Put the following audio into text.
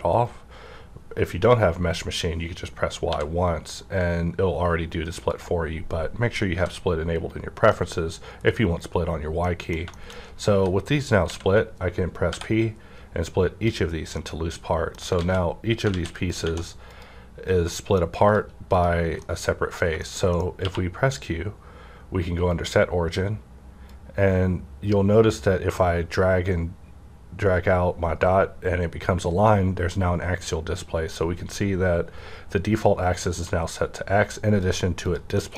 off. If you don't have Mesh Machine, you can just press Y once and it'll already do the split for you, but make sure you have split enabled in your preferences if you want split on your Y key. So with these now split, I can press P and split each of these into loose parts. So now each of these pieces is split apart by a separate face. So if we press Q, we can go under Set Origin, and you'll notice that if I drag out my dot and it becomes a line, there's now an axial display. So we can see that the default axis is now set to X in addition to it displaying